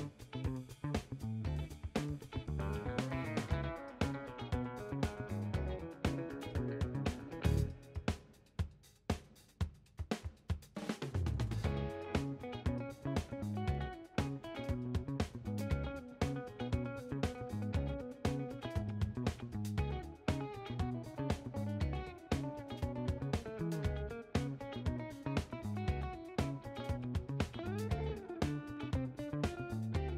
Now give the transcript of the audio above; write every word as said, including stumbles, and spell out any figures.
(no speech)